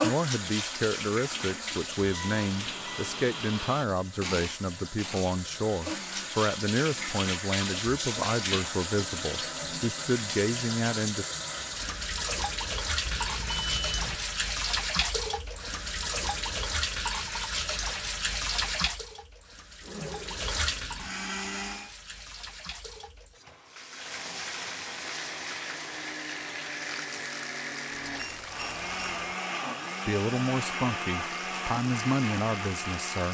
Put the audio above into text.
Nor had these characteristics, which we have named, escaped entire observation of the people on shore, for at the nearest point of land a group of idlers were visible, who stood gazing at and be a little more spunky. Time is money in our business, sir.